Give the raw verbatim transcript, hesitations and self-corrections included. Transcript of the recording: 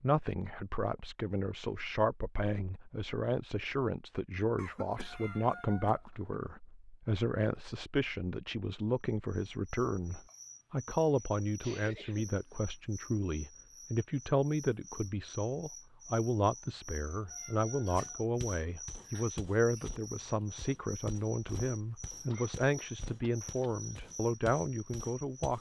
Nothing had perhaps given her so sharp a pang as her aunt's assurance that George Voss would not come back to her, as her aunt's suspicion that she was looking for his return. I call upon you to answer me that question truly, and if you tell me that it could be so, I will not despair, and I will not go away. He was aware that there was some secret unknown to him, and was anxious to be informed. Follow down, you can go to walk